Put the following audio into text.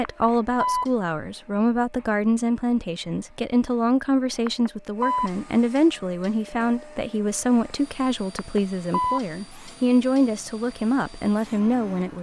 all about school hours, roam about the gardens and plantations, get into long conversations with the workmen, and eventually, when he found that he was somewhat too casual to please his employer, he enjoined us to look him up and let him know when it was